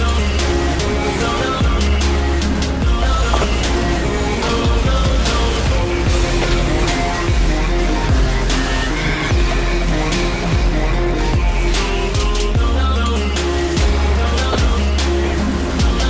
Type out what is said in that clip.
(no speech)